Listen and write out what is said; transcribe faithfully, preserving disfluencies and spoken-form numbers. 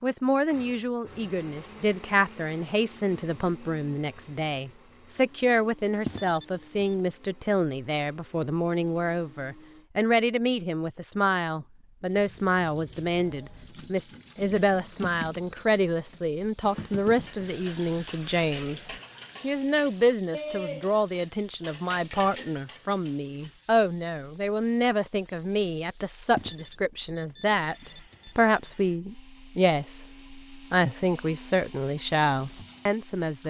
With more than usual eagerness did Catherine hasten to the Pump Room the next day, secure within herself of seeing Mister Tilney there before the morning were over, and ready to meet him with a smile. But no smile was demanded. Miss Isabella smiled incredulously and talked the rest of the evening to James. "He has no business to withdraw the attention of my partner from me." "Oh, no, they will never think of me after such a description as that." "Perhaps we—yes, I think we certainly shall." Handsome as